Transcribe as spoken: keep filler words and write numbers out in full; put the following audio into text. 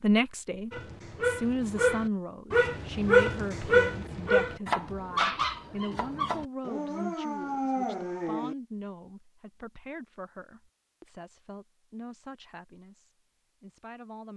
The next day, as soon as the sun rose, she made her appearance decked as a bride in the wonderful robes and jewels which the fond gnome had prepared for her. The princess felt no such happiness, in spite of all the